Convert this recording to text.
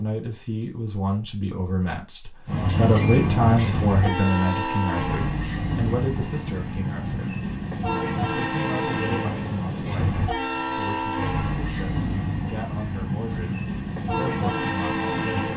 knight as he was one to be overmatched. That of late time before had been a knight of King Arthur's, and wedded the sister of King Arthur. So King Arthur rode by King Lot's wife, the which was of her sister, and gat on her Mordred, therefore King Lot well pleased